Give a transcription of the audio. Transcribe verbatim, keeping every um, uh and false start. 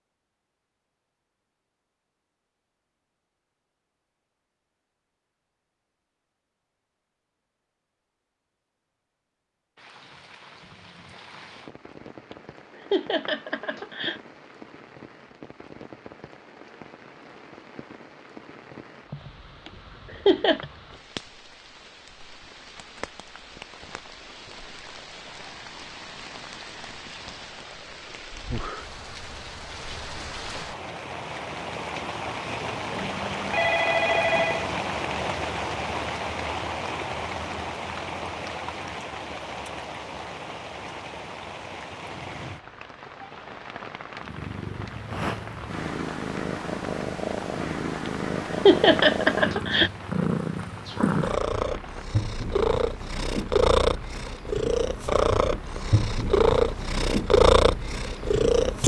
(no speech)